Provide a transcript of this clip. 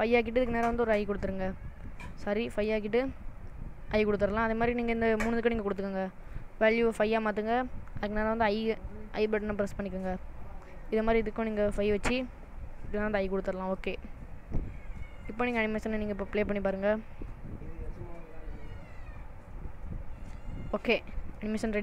5 ஆக்கிட்டு நேரம் வந்து ஒரு ஐ கொடுத்துருங்க. சாரி 5 ஆக்கிட்டு ஐ கொடுத்துடலாம். அதே மாதிரி நீங்கள் இந்த 3க்கு நீங்கள் கொடுத்துக்கோங்க. வேல்யூ 5 மாற்றுங்க. அதுக்கு நேரம் வந்து ஐ பட்டனை ப்ரெஸ் பண்ணிக்கோங்க. இதே மாதிரி இதுக்கும் நீங்கள் 5 வச்சு இதெல்லாம் வந்து ஐ கொடுத்துடலாம். ஓகே, இப்போ நீங்கள் அனிமேஷனை நீங்கள் இப்போ ப்ளே பண்ணி பாருங்கள். Okay, animation ready.